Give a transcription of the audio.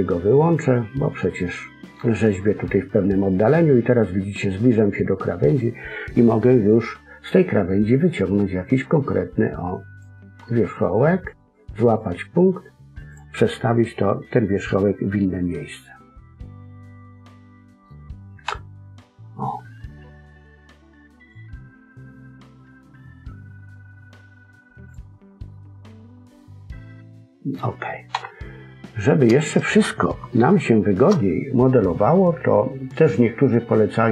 Go wyłączę, bo przecież rzeźbię tutaj w pewnym oddaleniu i teraz widzicie, zbliżam się do krawędzi i mogę już z tej krawędzi wyciągnąć jakiś konkretny wierzchołek, złapać punkt, przestawić ten wierzchołek w inne miejsce. OK. Żeby jeszcze wszystko nam się wygodniej modelowało, to też niektórzy polecają